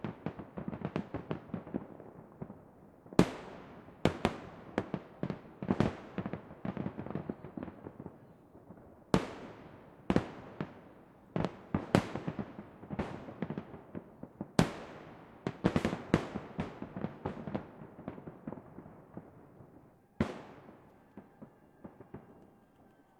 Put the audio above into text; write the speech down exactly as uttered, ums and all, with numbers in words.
(no speech)